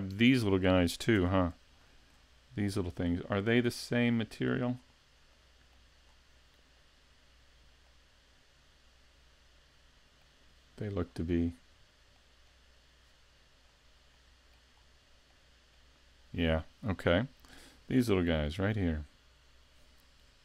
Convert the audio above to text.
these little guys too, huh? These little things. Are they the same material? They look to be. Yeah, okay. These little guys right here.